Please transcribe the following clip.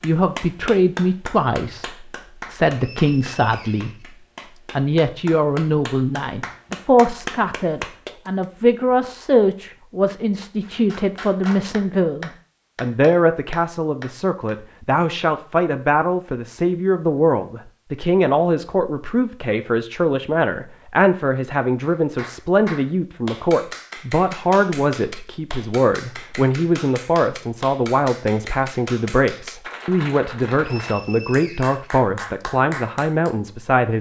"You have betrayed me twice," said the king sadly, "and yet you are a noble knight." The force scattered, and a vigorous search was instituted for the missing girl. "And there at the castle of the Circlet thou shalt fight a battle for the Saviour of the world." The king and all his court reproved Kay for his churlish manner, and for his having driven so splendid a youth from the court. But hard was it to keep his word, when he was in the forest and saw the wild things passing through the brakes. He went to divert himself in the great dark forest that climbed the high mountains beside his